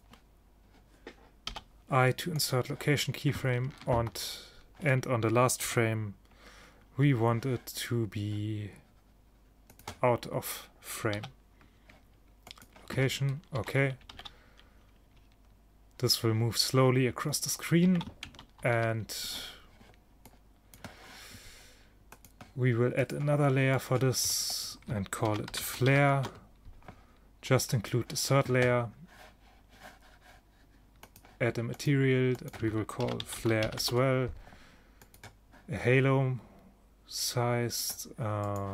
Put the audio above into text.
I to insert location keyframe and on the last frame we want it to be out of frame. Location, okay. This will move slowly across the screen, and we will add another layer for this and call it flare. Just include the third layer. Add a material that we will call flare as well. A halo sized